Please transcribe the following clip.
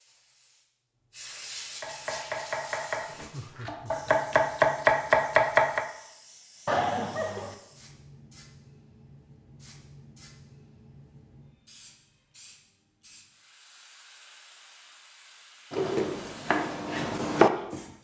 (no speech)